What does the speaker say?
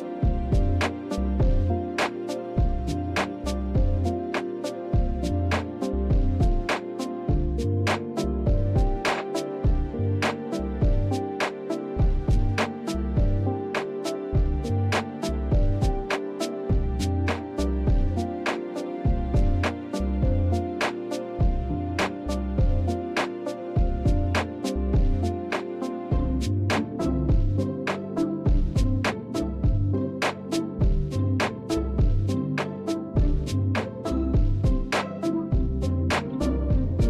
(no speech)